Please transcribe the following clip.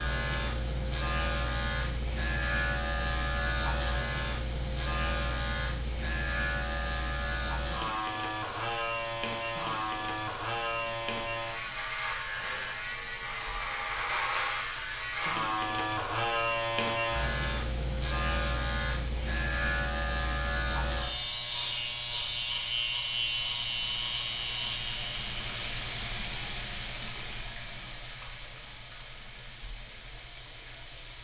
(no speech)